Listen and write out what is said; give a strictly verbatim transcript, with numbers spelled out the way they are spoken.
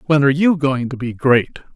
When are you going to be great?